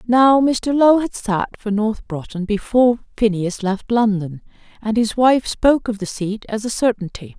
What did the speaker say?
Now Mr. Lowe had sat for North Broughton before Phineas left London, and his wife spoke of the seat as a certainty.